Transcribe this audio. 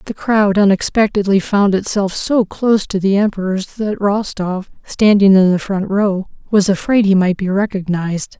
The crowd unexpectedly found itself so close to the emperors that Rostov, standing in the front row, was afraid he might be recognized.